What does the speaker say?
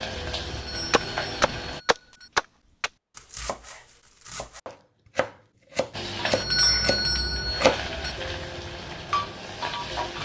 (no speech)